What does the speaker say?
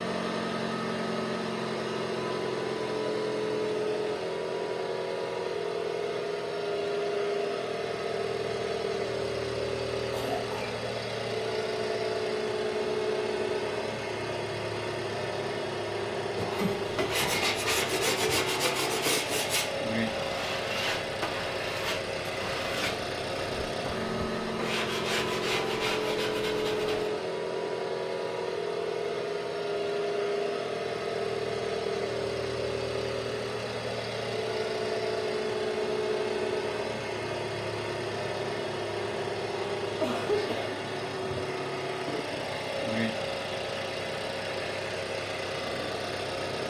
Oui.